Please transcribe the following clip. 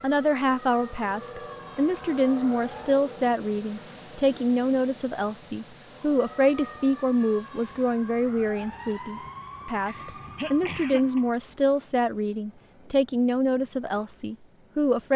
Another half-hour passed, and Mr. Dinsmore still sat reading, taking no notice of Elsie, who, afraid to speak or move, was growing very weary and sleepy. And Mr. Dinsmore still sat reading, taking no notice of Elsie, who, afraid